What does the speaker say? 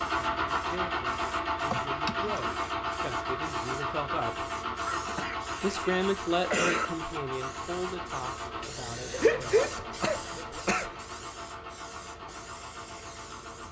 Yeah, they didn't beat herself up. Miss Grammont let her companion pull the talk about it for her.